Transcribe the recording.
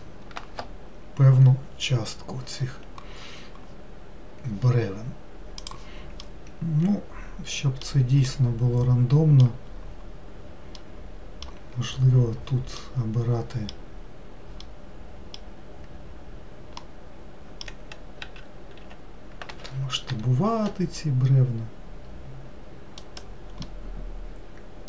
певну частку цих бревен. Ну, щоб це дійсно було рандомно, можливо тут обирати масштабувати ці бревна.